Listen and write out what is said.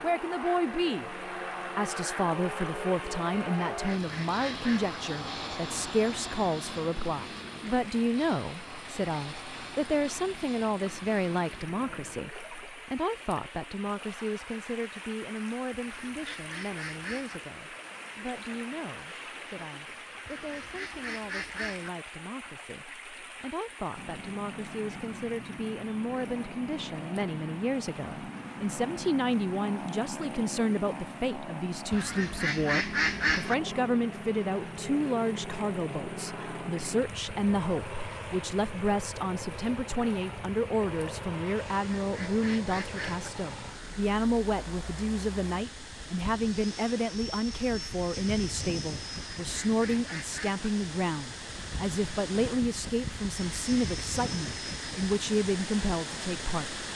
Where can the boy be? Asked his father for the 4th time in that tone of mild conjecture that scarce calls for reply. But do you know, said I, that there is something in all this very like democracy? And I thought that democracy was considered to be an immoribund condition many, many years ago. But do you know, said I, that there is something in all this very like democracy? And I thought that democracy was considered to be an immoribund condition many, many years ago. In 1791, justly concerned about the fate of these 2 sloops of war, the French government fitted out 2 large cargo boats, the Search and the Hope, which left Brest on September 28th under orders from Rear Admiral Bruni d'Entrecasteaux. The animal, wet with the dews of the night, and having been evidently uncared for in any stable, was snorting and stamping the ground, as if but lately escaped from some scene of excitement in which he had been compelled to take part.